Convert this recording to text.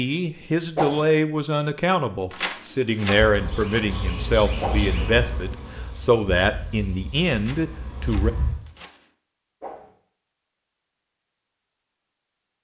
his delay was unaccountable, sitting there and permitting himself to be invested, so that, in the end, to